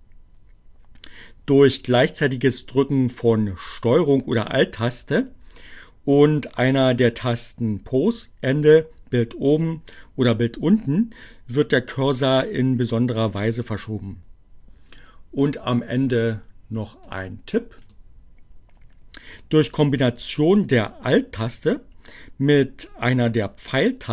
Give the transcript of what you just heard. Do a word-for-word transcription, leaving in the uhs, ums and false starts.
durch gleichzeitiges Drücken von Steuerung oder Alt-Taste und einer der Tasten Pose, Ende, Bild oben oder Bild unten, wird der Cursor in besonderer Weise verschoben. Und am Ende noch ein Tipp. Durch Kombination der Alt-Taste mit einer der Pfeiltasten